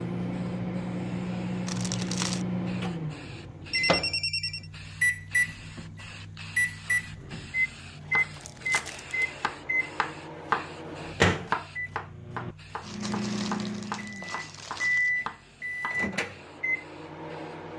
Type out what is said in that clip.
(no speech)